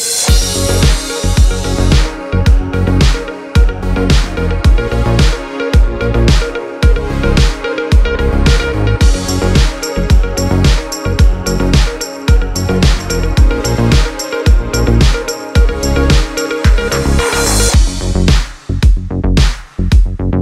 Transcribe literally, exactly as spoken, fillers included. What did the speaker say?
(no speech)